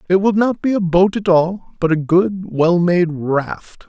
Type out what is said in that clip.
It will not be a boat at all, but a good, well-made raft.